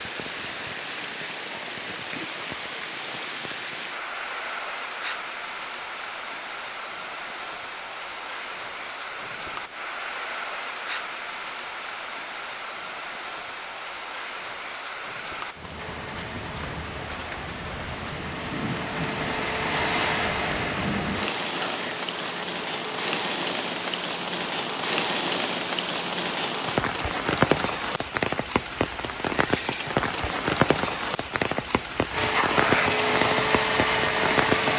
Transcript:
(no speech)